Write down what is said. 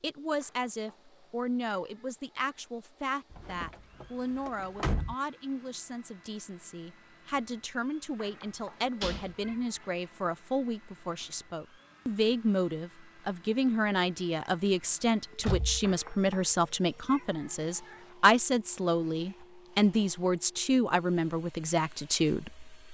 It was as if, or no, it was the actual fact that Leonora, with an odd English sense of decency, had determined to wait until Edward had been in his grave for a full week before she spoke. The vague motive of giving her an idea of the extent to which she must permit herself to make confidences, I said slowly, and these words too I remember with exactitude.